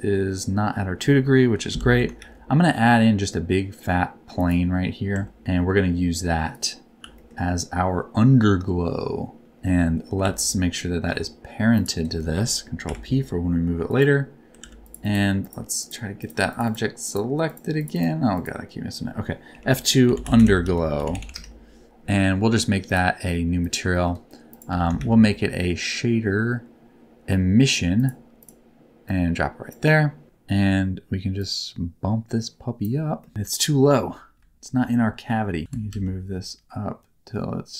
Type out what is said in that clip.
is not at our 2 degree, which is great. I'm going to add in just a big fat plane right here, and we're going to use that as our underglow. And let's make sure that that is parented to this. Control P for when we move it later. And let's try to get that object selected again. Oh God, I keep missing it. Okay, F2 underglow. And we'll just make that a new material. We'll make it a shader emission and drop it right there. And we can just bump this puppy up. It's too low. It's not in our cavity. We need to move this up till it's